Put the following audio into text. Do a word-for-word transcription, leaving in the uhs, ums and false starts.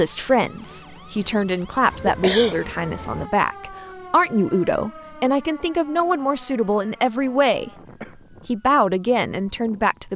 friends. He turned and clapped that bewildered highness on the back. Aren't you, Udo? And I can think of no one more suitable in every way. He bowed again and turned back to the